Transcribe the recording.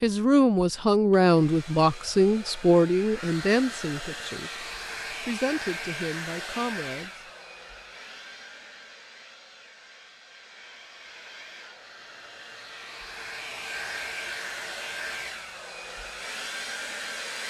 His room was hung round with boxing, sporting, and dancing pictures, presented to him by comrades.